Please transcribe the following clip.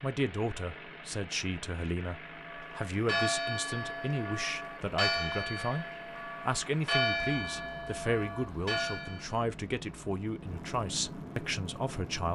"My dear daughter," said she to Helena, "have you at this instant any wish that I can gratify? Ask anything you please. The fairy Goodwill shall contrive to get it for you in a trice." Actions of her child